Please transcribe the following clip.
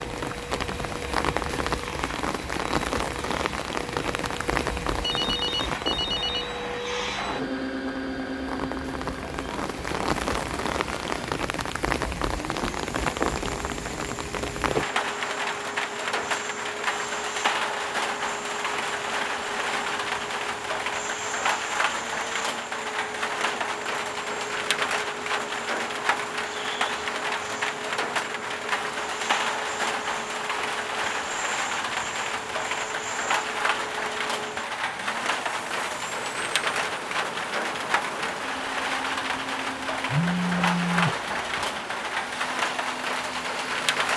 (no speech)